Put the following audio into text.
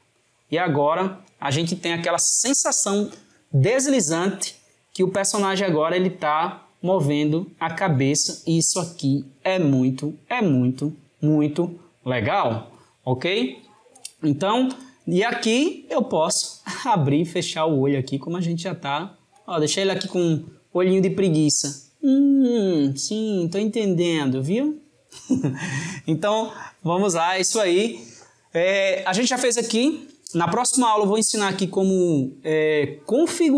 E agora a gente tem aquela sensação deslizante que o personagem agora ele está movendo a cabeça. E isso aqui é muito legal, ok? Então, e aqui eu posso abrir e fechar o olho aqui, como a gente já está. Ó, deixei ele aqui com um olhinho de preguiça. Sim, tô entendendo, viu? Então, vamos lá, é isso aí. A gente já fez aqui. Na próxima aula eu vou ensinar aqui como configurar